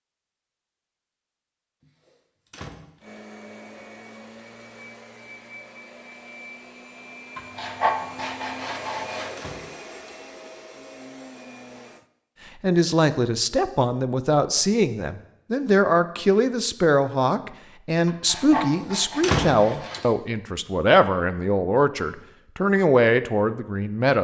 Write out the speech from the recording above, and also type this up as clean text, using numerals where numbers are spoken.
and is likely to step on them without seeing them. Then there are Killy the sparrowhawk and Spooky the screech owl. No interest whatever in the Old Orchard, turning away toward the Green Meadows.